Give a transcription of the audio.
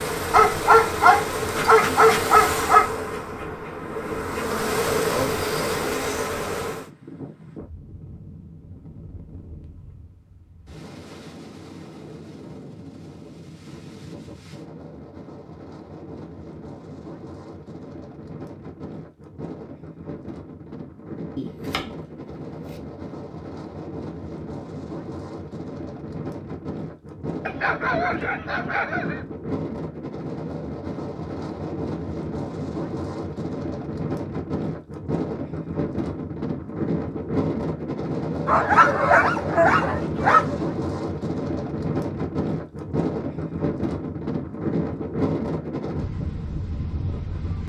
(no speech)